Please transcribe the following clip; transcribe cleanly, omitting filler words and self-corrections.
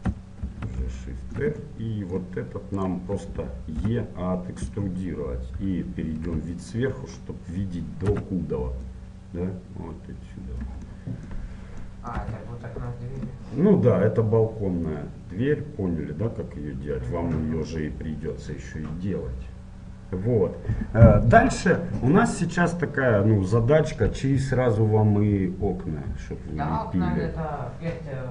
Shift-F. И вот этот нам просто E отэкструдировать. И перейдем в вид сверху, чтобы видеть до кудова. Да? Вот отсюда. Это вот окно двери? Ну да, это балконная дверь. Поняли, да, как ее делать? Вам ее же и придется еще и делать. Вот. Дальше у нас сейчас такая, задачка, чьи сразу вам и окна, чтобы вы не пили.